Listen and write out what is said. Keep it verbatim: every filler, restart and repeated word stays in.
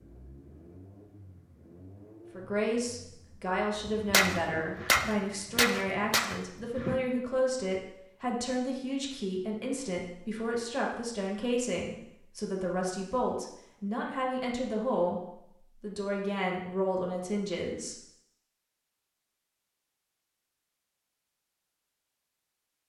For Grace, Guile should have known better. By an extraordinary accident, the familiar who closed it had turned the huge key an instant before it struck the stone casing, so that the rusty bolt, not having entered the hole, the door again rolled on its hinges.